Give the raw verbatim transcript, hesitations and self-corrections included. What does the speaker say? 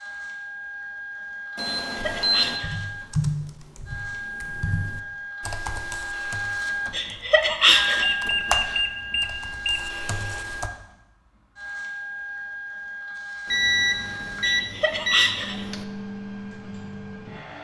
(no speech)